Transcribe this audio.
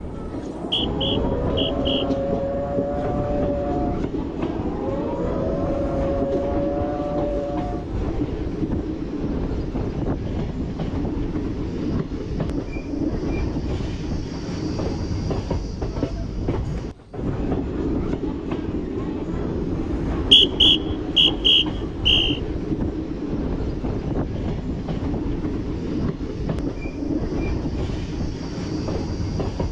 (no speech)